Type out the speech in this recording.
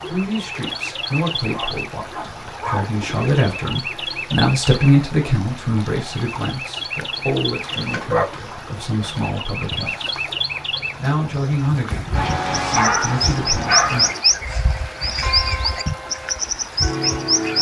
These streets, Northgate Boulevard, driving Charlotte after him, now stepping into the kennel to embrace at a glance the whole external character of some small public house. Now jogging on again, fancy the place.